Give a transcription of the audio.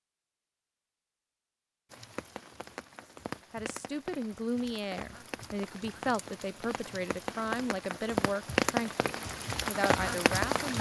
had a stupid and gloomy air, and it could be felt that they perpetrated a crime like a bit of work frankly, without either wrath or